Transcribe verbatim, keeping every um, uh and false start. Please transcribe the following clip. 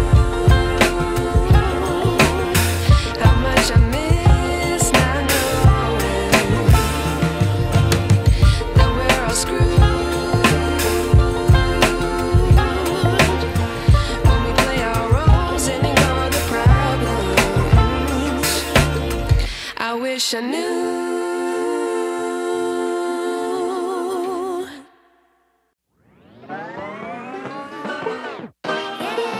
I knew.